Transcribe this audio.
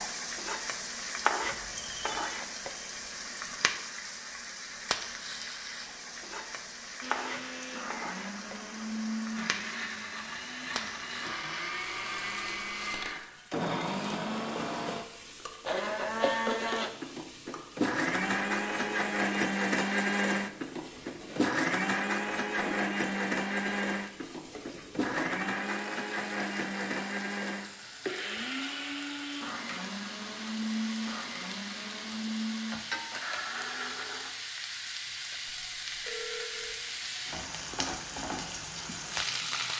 (no speech)